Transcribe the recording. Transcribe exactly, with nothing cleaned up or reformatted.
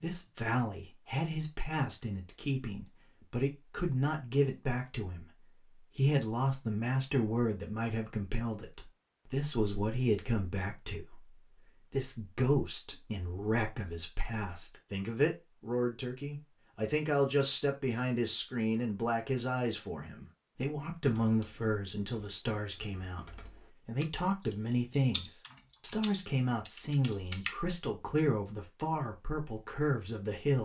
This valley had his past in its keeping, but it could not give it back to him. He had lost the master word that might have compelled it. This was what he had come back to. This ghost and wreck of his past. "Think of it?" roared Turkey. "I think I'll just step behind his screen and black his eyes for him." They walked among the firs until the stars came out, and they talked of many things. Stars came out singly and crystal clear over the far purple curves of the hill.